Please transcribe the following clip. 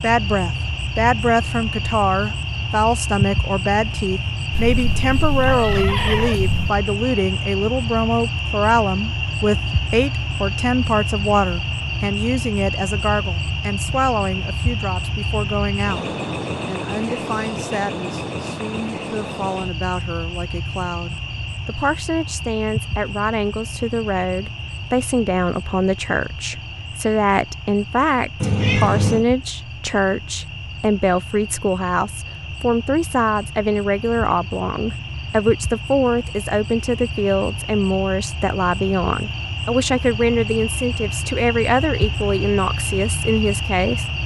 Bad breath. Bad breath from catarrh, foul stomach, or bad teeth may be temporarily relieved by diluting a little bromochloralum with 8 or 10 parts of water and using it as a gargle and swallowing a few drops before going out. An undefined sadness seemed to have fallen about her like a cloud. The parsonage stands at right angles to the road, facing down upon the church, so that, in fact, parsonage, church, and Belfried Schoolhouse form 3 sides of an irregular oblong, of which the 4th is open to the fields and moors that lie beyond. I wish I could render the incentives to every other equally innoxious in his case.